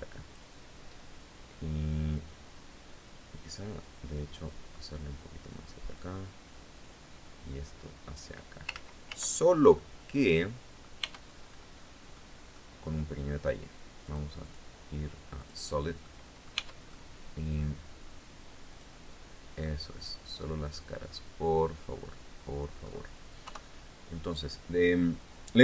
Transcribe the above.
Y quizá de hecho hacerlo un poquito más hacia acá y esto hacia acá, solo que con un pequeño detalle. Vamos a ir a Solid y eso es, solo las caras, por favor. Entonces,